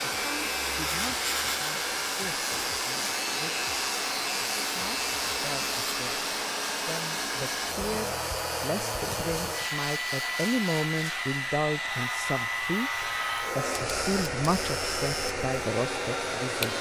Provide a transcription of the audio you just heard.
The fear lest the prince might at any moment indulge in some freak, was received much upset by the Rostovs as they